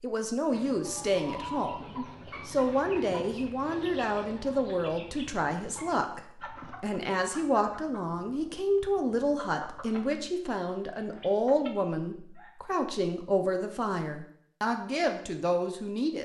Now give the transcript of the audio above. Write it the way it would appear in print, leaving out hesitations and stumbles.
It was no use staying at home, so one day he wandered out into the world to try his luck. And as he walked along, he came to a little hut in which he found an old woman crouching over the fire. "I give to those who need it,"